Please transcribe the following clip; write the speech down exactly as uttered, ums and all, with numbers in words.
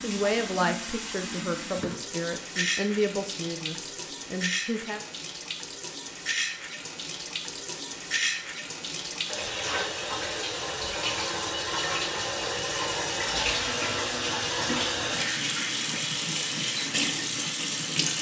His way of life pictured to her troubled spirit with enviable smoothness, and his habit